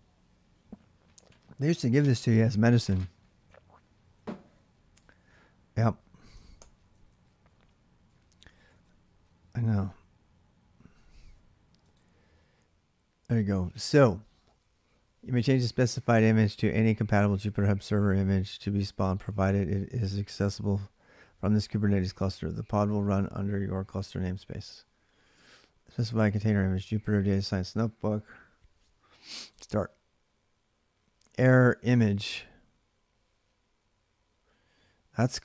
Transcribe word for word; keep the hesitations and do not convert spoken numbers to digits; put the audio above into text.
They used to give this to you as medicine. Yep. I know. There you go. So, you may change the specified image to any compatible JupyterHub server image to be spawned, provided it is accessible from this Kubernetes cluster. The pod will run under your cluster namespace. Specify container image, Jupyter Data Science Notebook. Start. Error image. That's